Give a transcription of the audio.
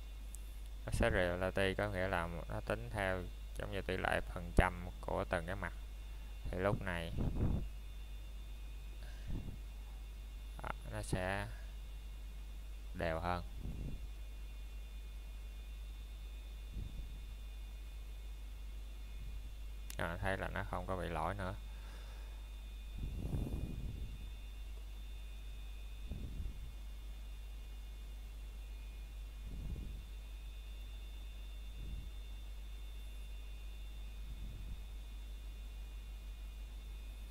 Srlt có nghĩa là nó tính theo giống như tỷ lệ phần trăm của từng cái mặt. Thì lúc này nó sẽ đều hơn. Thấy là nó không có bị lỗi nữa.